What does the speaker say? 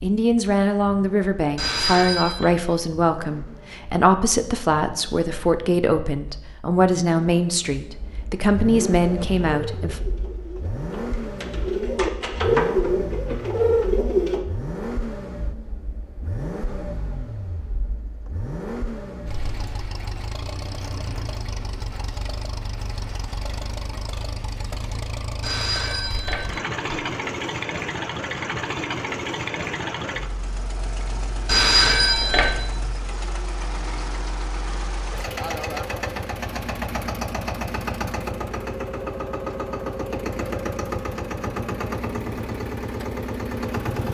Indians ran along the riverbank, firing off rifles in welcome, and opposite the flats where the fort gate opened, on what is now Main Street, the company's men came out and